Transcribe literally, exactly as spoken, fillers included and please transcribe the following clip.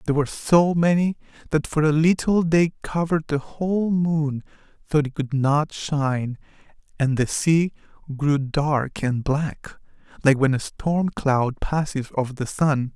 There were so many that for a little they covered the whole moon, so it could not shine, and the sea grew dark and black, like when a storm cloud passes over the sun.